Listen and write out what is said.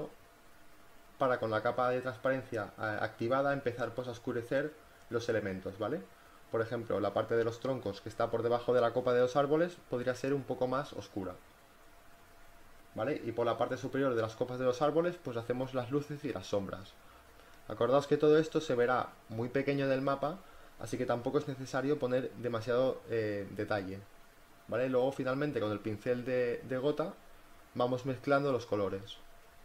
para con la capa de transparencia activada empezar pues a oscurecer los elementos, ¿vale? Por ejemplo, la parte de los troncos que está por debajo de la copa de los árboles podría ser un poco más oscura, ¿vale? Y por la parte superior de las copas de los árboles pues hacemos las luces y las sombras. Acordaos que todo esto se verá muy pequeño en el mapa, así que tampoco es necesario poner demasiado detalle, ¿vale? Luego finalmente con el pincel de gota vamos mezclando los colores.